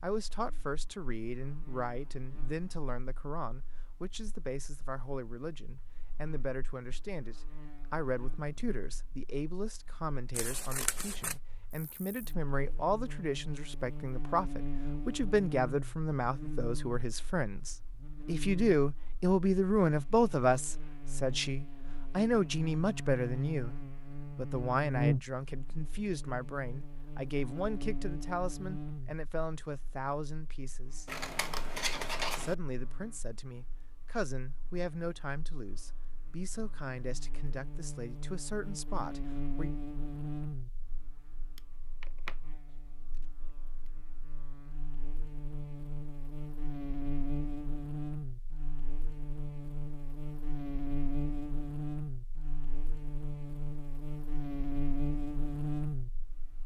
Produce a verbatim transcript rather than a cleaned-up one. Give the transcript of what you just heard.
I was taught first to read and write and then to learn the Quran, which is the basis of our holy religion, and the better to understand it, I read with my tutors, the ablest commentators on its teaching, and committed to memory all the traditions respecting the Prophet, which have been gathered from the mouth of those who were his friends. "If you do, it will be the ruin of both of us," said she. "I know Genie much better than you." But the wine I had drunk had confused my brain. I gave one kick to the talisman, and it fell into a thousand pieces. Suddenly the prince said to me, "Cousin, we have no time to lose. Be so kind as to conduct this lady to a certain spot where you...